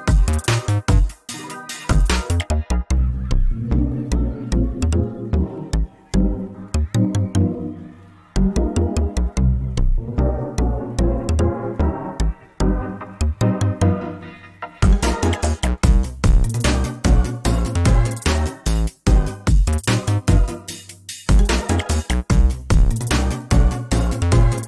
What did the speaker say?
(no speech)